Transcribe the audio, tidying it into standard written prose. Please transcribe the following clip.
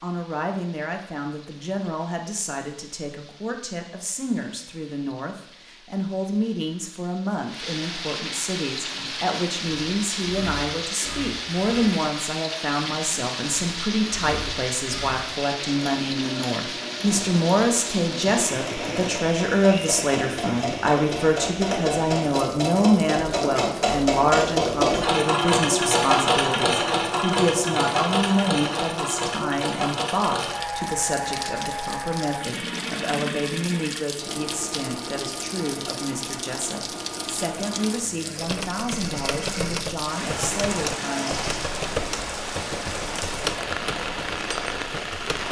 On arriving there, I found that the general had decided to take a quartet of singers through the north and hold meetings for a month in important cities, at which meetings he and I were to speak. More than once I have found myself in some pretty tight places while collecting money in the north. Mr. Morris K. Jessup, the treasurer of the Slater Fund, I refer to because I know of no man of wealth and large and complicated business responsibilities who gives not only money but his time and thought to the subject of the proper method of elevating the Negro to the extent that is true of Mr. Jessup. Second, we received $1,000 from the John F. Slater Fund.